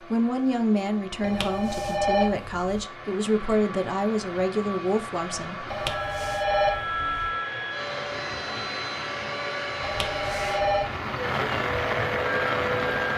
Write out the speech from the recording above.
When one young man returned home to continue at college, it was reported that I was a regular wolf Larsen.